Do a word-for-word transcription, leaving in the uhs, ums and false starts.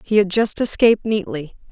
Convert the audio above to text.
He had just escaped neatly,